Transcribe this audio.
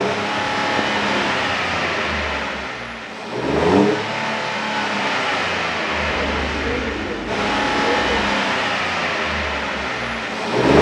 (no speech)